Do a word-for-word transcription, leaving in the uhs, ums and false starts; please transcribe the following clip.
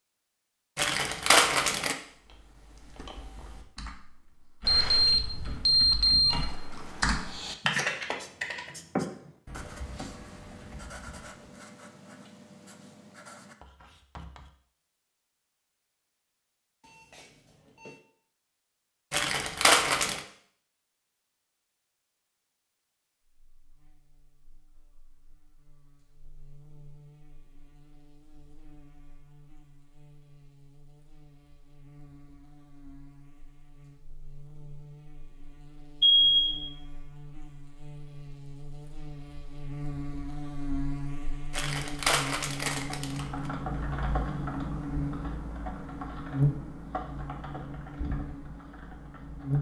(no speech)